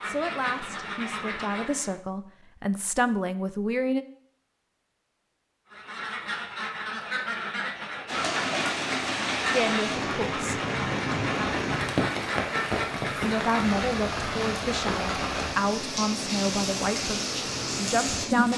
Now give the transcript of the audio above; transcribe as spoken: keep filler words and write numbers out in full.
So at last he slipped out of the circle, and stumbling with weariness, in with the colts. And without another look towards the shadow, out on snow by the white birch, he jumped down the